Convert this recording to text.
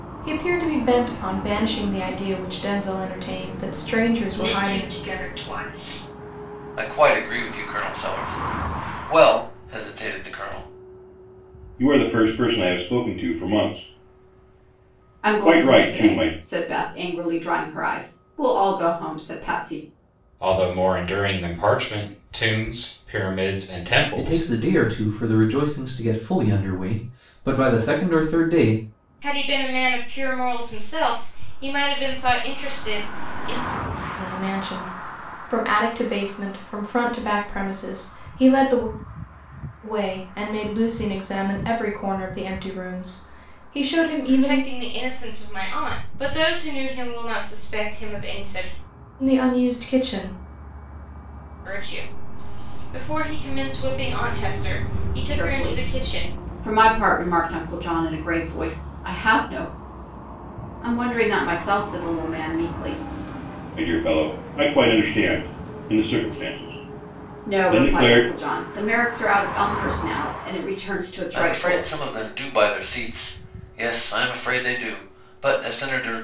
He appeared to be bent on banishing the idea which Denzel entertained that strangers were hiding together twice. I quite agree with you, Colonel Sellers. Well, hesitated the Colonel. You are the first person I have spoken to for months. I'm going quite right, today, said Beth, angrily drying her eyes. We'll all go home, said Patsy. Although more enduring than parchment, tombs, pyramids, and temples. It takes a day or two for the rejoicings to get fully underway, but by the second or third day... Had he been a man of pure morals himself, he might have been thought interested in the mansion. From attic to basement, from front to back premises, he led the way and made Lucien examine every corner of the empty rooms. He showed him even protecting the innocence of my aunt, but those who knew him will not suspect him of any such in the unused kitchen virtue. Before he commenced whipping Aunt Hester, he took her into the kitchen. For my part, remarked Uncle John in a grave voice, I have no. I'm wondering that myself, said the little man meekly. My dear fellow, I quite understand, in the circumstances. No, then replied Uncle John. The Merricks are out of Elmhurst now, and it returns to its rightful. I'm afraid some of them do buy their seats. Yes, I'm afraid they do. But as Senator